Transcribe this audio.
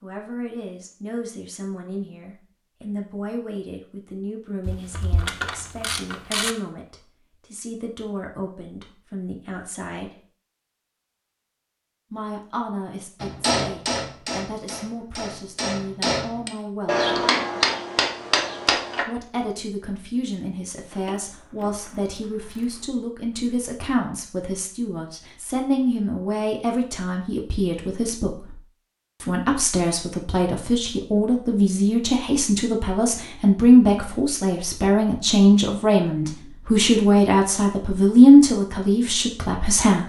Whoever it is knows there's someone in here. And the boy waited with the new broom in his hand, expecting every moment to see the door opened from the outside. My honor is at stake, and that is more precious to me than all my wealth. What added to the confusion in his affairs was that he refused to look into his accounts with his steward, sending him away every time he appeared with his book. He went upstairs with a plate of fish. He ordered the vizier to hasten to the palace and bring back 4 slaves bearing a change of raiment, who should wait outside the pavilion till the caliph should clap his hands.